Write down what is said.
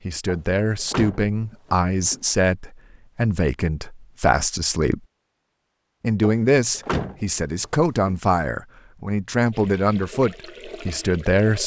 He stood there, stooping, eyes set and vacant, fast asleep. In doing this, he set his coat on fire. When he trampled it underfoot, he stood there,